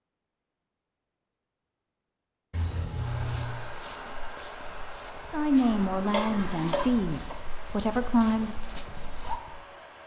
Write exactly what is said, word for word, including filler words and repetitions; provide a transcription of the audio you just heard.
I name more lands and seas, whatever clime